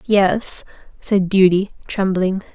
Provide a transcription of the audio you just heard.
"Yes," said Beauty, trembling.